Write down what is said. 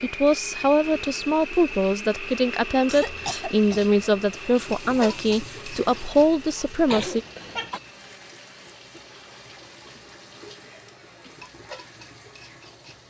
It was, however, to small purpose that Keating attempted, in the midst of that fearful anarchy, to uphold the supremacy